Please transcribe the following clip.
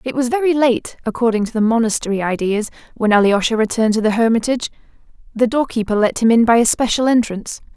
It was very late, according to the monastery ideas, when Alyosha returned to the hermitage. The doorkeeper let him in by a special entrance.